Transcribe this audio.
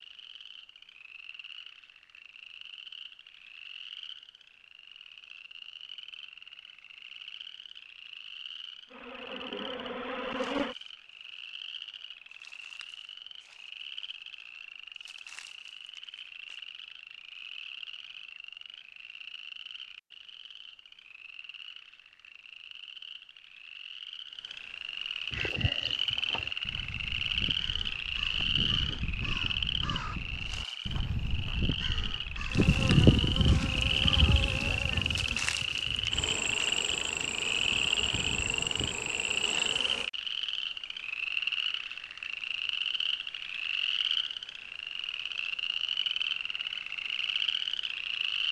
(no speech)